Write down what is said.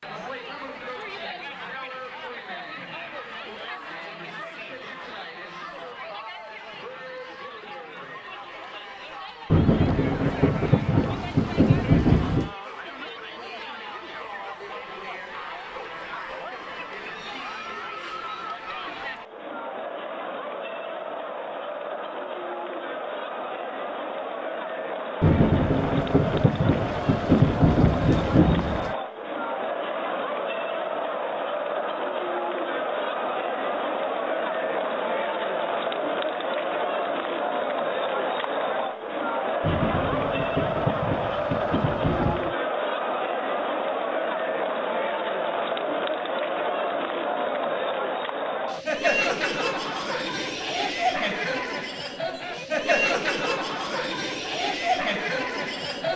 Plate number 13, Tyler Freeman.